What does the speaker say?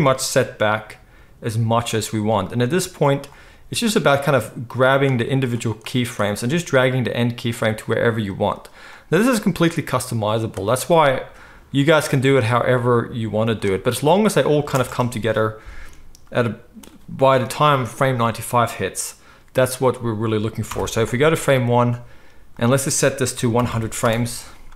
much set back as much as we want. And at this point, it's just about kind of grabbing the individual keyframes and just dragging the end keyframe to wherever you want. Now this is completely customizable. That's why you guys can do it however you want to do it. But as long as they all kind of come together by the time frame 95 hits, that's what we're really looking for. So if we go to frame 1, and let's just set this to 100 frames,